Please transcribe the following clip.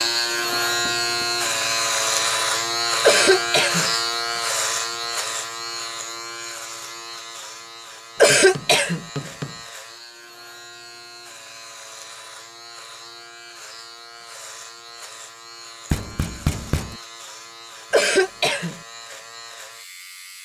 (no speech)